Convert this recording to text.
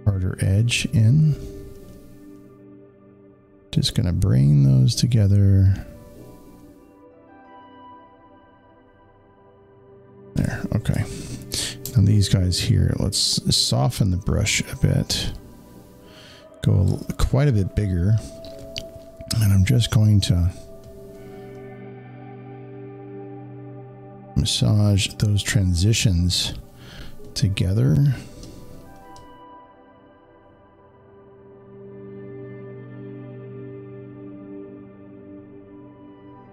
harder edge in. Just going to bring those together. There, okay. Now these guys here, let's soften the brush a bit. Go quite a bit bigger. And I'm just going to massage those transitions together.